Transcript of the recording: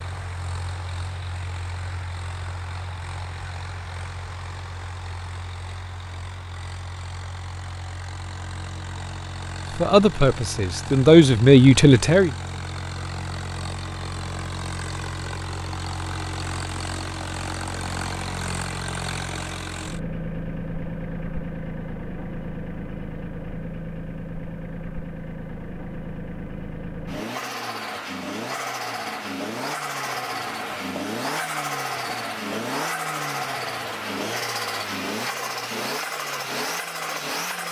For other purposes than those of mere utilitarian.